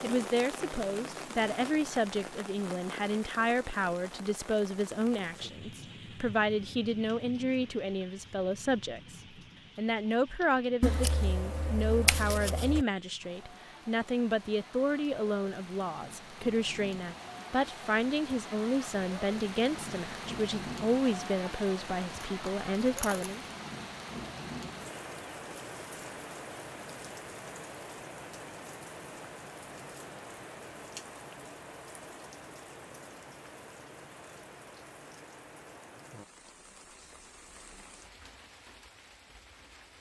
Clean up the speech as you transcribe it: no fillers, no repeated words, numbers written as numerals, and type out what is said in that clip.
It was there supposed that every subject of England had entire power to dispose of his own actions, provided he did no injury to any of his fellow subjects, and that no prerogative of the king, no power of any magistrate, nothing but the authority alone of laws, could restrain that. But finding his only son bent against a match which had always been opposed by his people and his parliament,